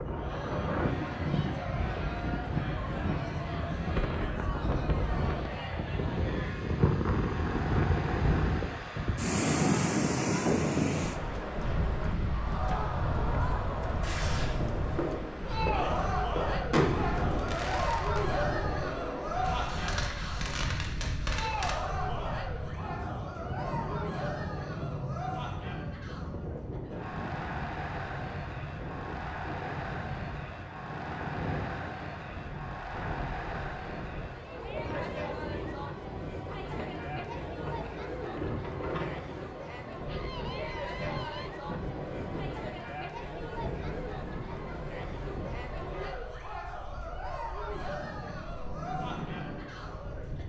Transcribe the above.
(no speech)